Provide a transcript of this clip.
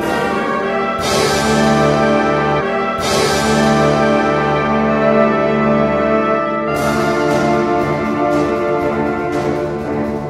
(no speech)